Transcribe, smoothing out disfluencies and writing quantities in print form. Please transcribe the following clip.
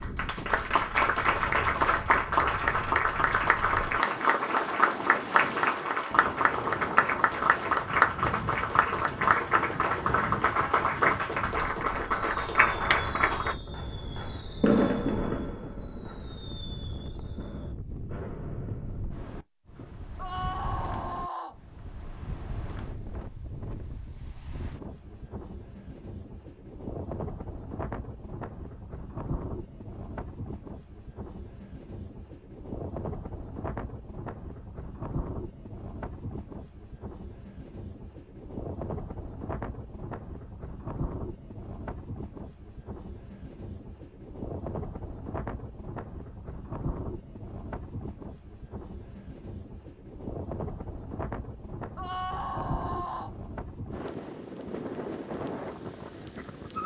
(no speech)